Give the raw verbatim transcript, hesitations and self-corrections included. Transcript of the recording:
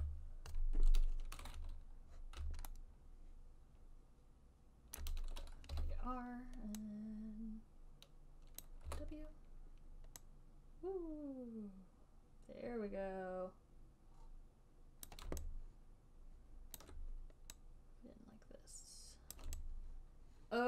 R and W. Woo! There we go. Didn't like this.